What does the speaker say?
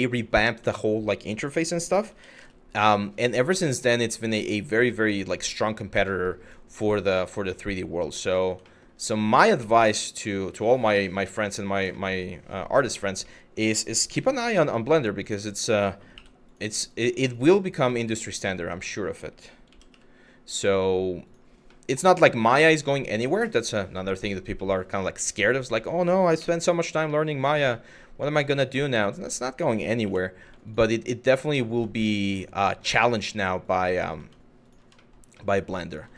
revamped the whole like interface and stuff. And ever since then, it's been a very, very like strong competitor for the 3D world. So my advice to all my friends and my artist friends is keep an eye on Blender, because it will become industry standard. I'm sure of it. So it's not like Maya is going anywhere. That's another thing that people are kind of like scared of. It's like, oh no, I spent so much time learning Maya. What am I gonna do now? That's not going anywhere. But it definitely will be challenged now by Blender.